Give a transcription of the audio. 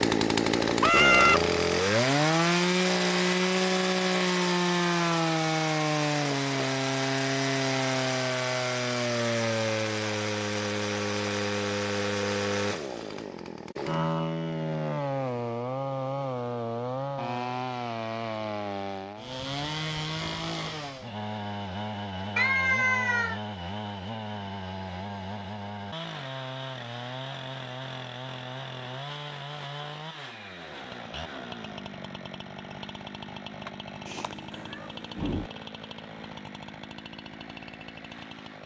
(no speech)